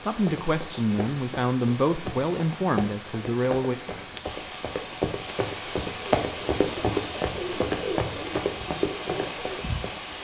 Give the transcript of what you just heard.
Stopping to question them, we found them both well informed as to the railway.